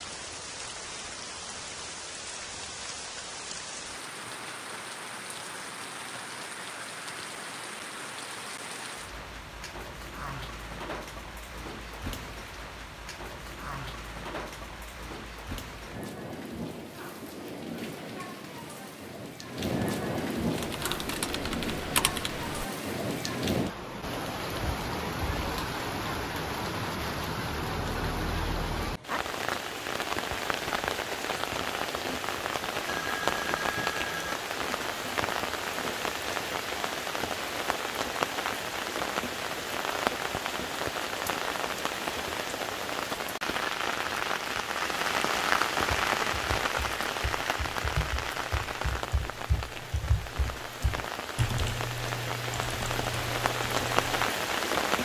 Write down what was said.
(no speech)